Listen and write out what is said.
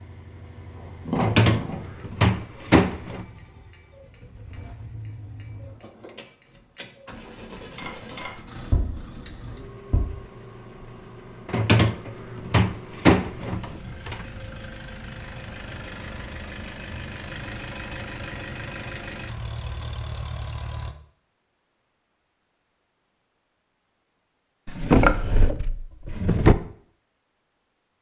(no speech)